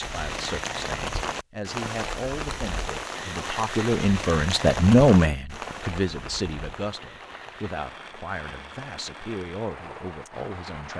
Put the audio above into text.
wild circumstance, as he had all the benefit of the popular inference that no man could visit the city of Augusta without acquiring a vast superiority over all his own travelers.